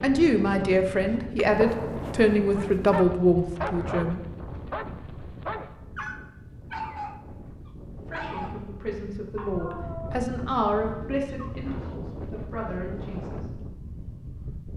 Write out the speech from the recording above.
"And you, my dear friend," he added, turning with redoubled warmth to the German. Refreshing from the presence of the Lord, as an hour of blessed intercourse with a brother in Jesus.